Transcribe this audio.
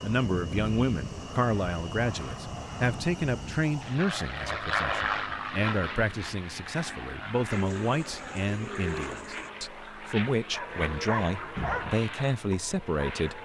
A number of young women, Carlisle graduates, have taken up trained nursing as a profession and are practicing successfully both among whites and Indians. From which, when dry, they are carefully separated